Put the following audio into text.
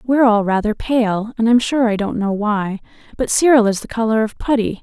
We're all rather pale, and I'm sure I don't know why, but Cyril is the color of putty.